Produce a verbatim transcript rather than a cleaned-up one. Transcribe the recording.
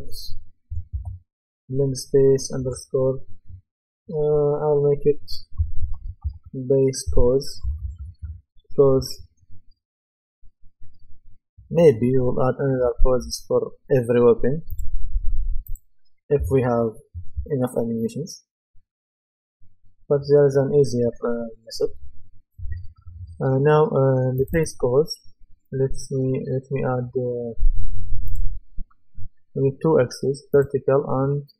namespace underscore uh, I'll make it base pose pose. Maybe we'll add another poses for every weapon if we have enough animations, but there is an easier uh, method. Uh, now uh, the face pose, let's me let me add uh, we need two axes, vertical and